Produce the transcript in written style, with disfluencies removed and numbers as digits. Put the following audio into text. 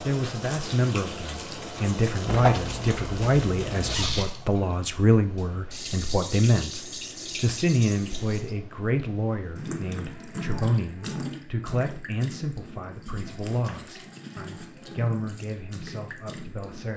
There was a vast number of them, and different writers differed widely as to what the laws really were and what they meant. Justinian employed a great lawyer named Tribonian to collect and simplify the principal laws, and Gelimer gave himself up to Belisarius.